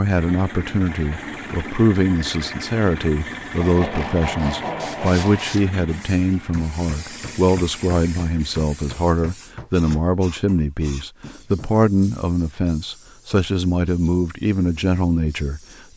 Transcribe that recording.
had an opportunity of proving the sincerity of those professions by which he had obtained from a heart well described by himself as harder than a marble chimney-piece, the pardon of an offense such as might have moved even a gentle nature